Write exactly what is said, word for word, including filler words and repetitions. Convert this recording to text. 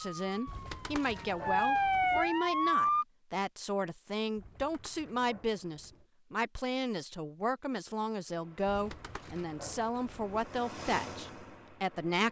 is in. He might get well, or he might not. That sort of thing don't suit my business. My plan is to work 'em as long as they'll go, and then sell 'em for what they'll fetch. At the Knack